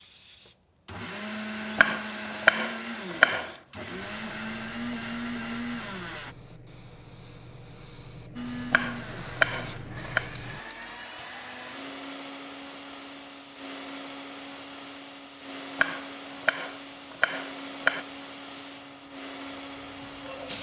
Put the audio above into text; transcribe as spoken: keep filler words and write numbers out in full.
(no speech)